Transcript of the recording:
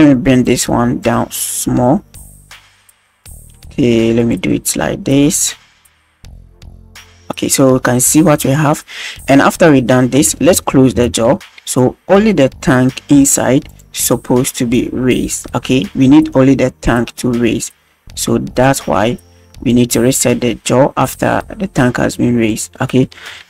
Let me bring this one down small. Okay, let me do it like this. Okay, so we can see what we have. And after we done this, let's close the jaw. So only the tank inside is supposed to be raised. Okay, we need only the tank to raise, so that's why we need to reset the jaw after the tank has been raised. Okay,